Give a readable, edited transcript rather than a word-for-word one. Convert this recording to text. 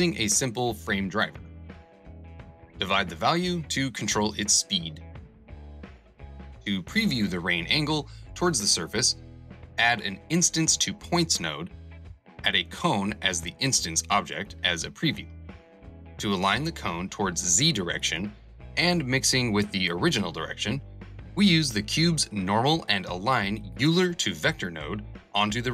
using a simple frame driver. Divide the value to control its speed. To preview the rain angle towards the surface, add an instance to points node, add a cone as the instance object as a preview. To align the cone towards Z direction and mixing with the original direction, we use the cube's normal and align Euler to vector node onto the